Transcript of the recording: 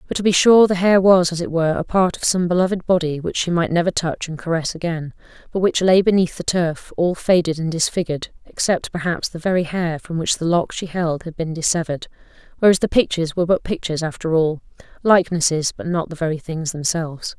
but to be sure the hair was, as it were, a part of some beloved body which she might never touch and caress again, but which lay beneath the turf, all faded and disfigured, except perhaps the very hair from which the lock she held had been dissevered, whereas the pictures were but pictures after all, likenesses but not the very things themselves.